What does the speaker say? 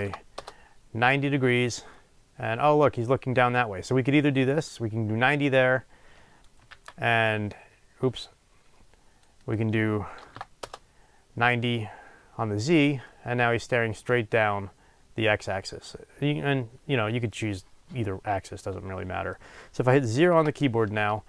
90 degrees, and oh look, he's looking down that way. So we could either do this, we can do 90 there, and oops, we can do 90 on the Z, and now he's staring straight down the x-axis. And you know, you could choose either axis, doesn't really matter. So if I hit 0 on the keyboard now,